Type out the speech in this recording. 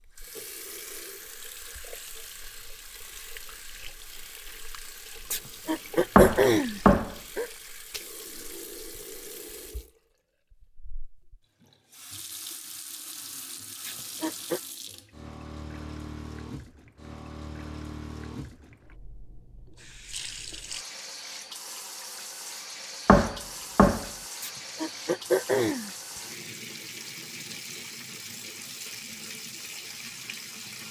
(no speech)